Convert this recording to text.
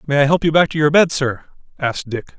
"May I help you back to your bed, sir?" asked Dick.